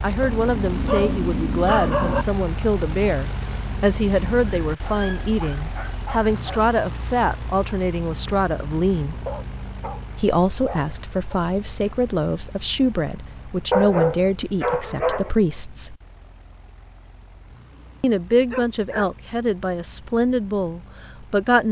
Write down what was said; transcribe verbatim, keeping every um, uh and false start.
I heard one of them say he would be glad when someone killed a bear, as he had heard they were fine eating, having strata of fat alternating with strata of lean. He also asked for five sacred loaves of shewbread, which no one dared to eat except the priests. A big bunch of elk headed by a splendid bull, but got